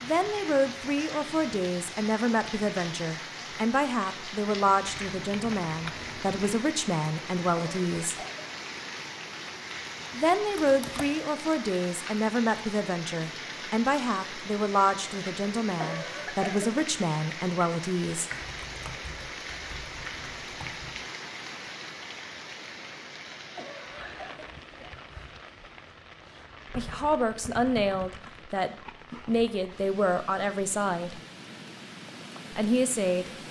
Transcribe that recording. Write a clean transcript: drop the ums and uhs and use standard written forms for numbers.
Then they rode 3 or 4 days, and never met with adventure, and by hap they were lodged with a gentle man, that was a rich man and well at ease. Then they rode 3 or 4 days, and never met with adventure, and by hap they were lodged with a gentle man, that was a rich man and well at ease. Hauberks unnailed that naked they were on every side. And he essayed,